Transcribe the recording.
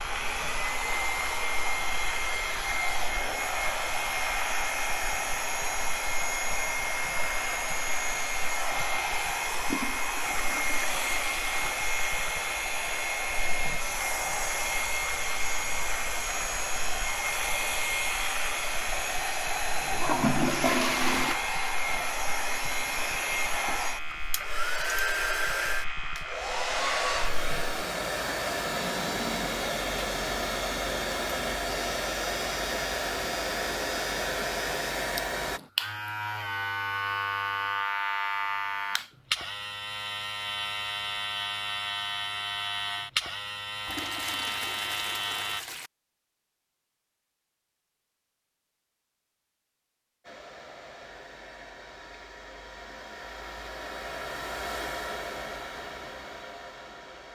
(no speech)